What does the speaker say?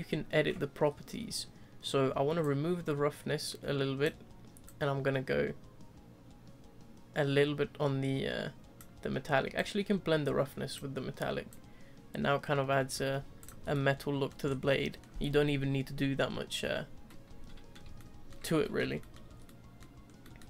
you can edit the properties. So I want to remove the roughness a little bit, and I'm gonna go a little bit on the metallic. Actually, you can blend the roughness with the metallic, and now it kind of adds a metal look to the blade. You don't even need to do that much to it, really.